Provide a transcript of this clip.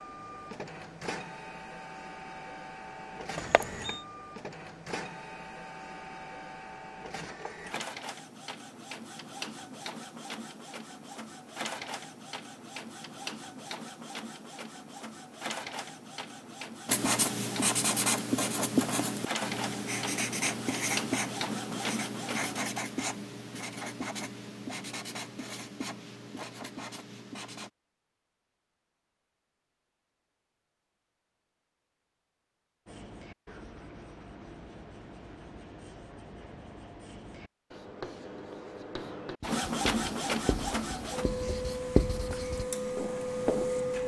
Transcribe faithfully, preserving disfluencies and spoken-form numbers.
(no speech)